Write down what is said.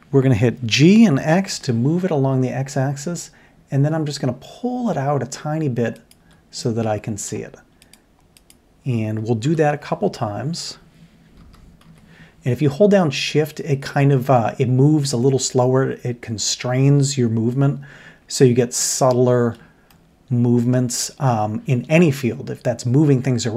We're going to hit G and X to move it along the X-axis, and then I'm just going to pull it out a tiny bit so that I can see it. And we'll do that a couple times. And if you hold down Shift, it kind of it moves a little slower. It constrains your movement, so you get subtler movements in any field. If that's moving things around,